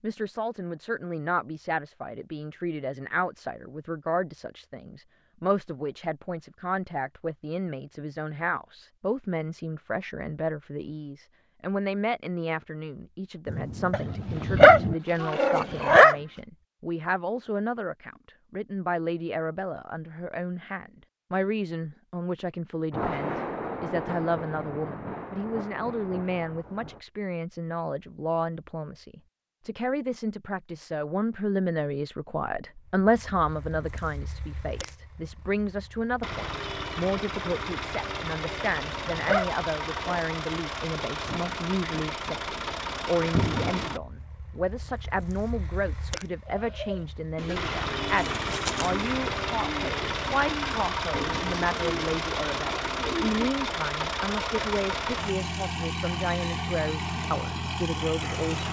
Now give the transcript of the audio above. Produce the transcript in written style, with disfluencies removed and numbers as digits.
Mr. Salton would certainly not be satisfied at being treated as an outsider with regard to such things, most of which had points of contact with the inmates of his own house. Both men seemed fresher and better for the ease, and when they met in the afternoon, each of them had something to contribute to the general stock of information. We have also another account, written by Lady Arabella under her own hand. My reason, on which I can fully depend, is that I love another woman. But he was an elderly man with much experience and knowledge of law and diplomacy. To carry this into practice, sir, one preliminary is required. Unless harm of another kind is to be faced. This brings us to another point, more difficult to accept and understand than any other requiring belief in a base not usually accepted, or indeed entered on. Whether such abnormal growths could have ever changed in their nature. Adam, are you heart-whole? Quite heart-whole in the matter of Lady Arabella. In the meantime, I must get away as quickly as possible from Diana's Grove Tower to the Grove of Old